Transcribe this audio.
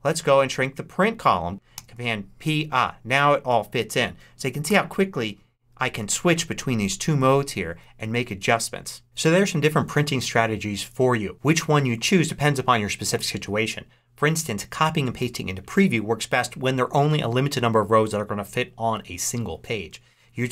Let's go and shrink the print column. Command P. Now it all fits in. So you can see how quickly I can switch between these two modes here and make adjustments. So there's some different printing strategies for you. Which one you choose depends upon your specific situation. For instance, copying and pasting into Preview works best when there are only a limited number of rows that are going to fit on a single page.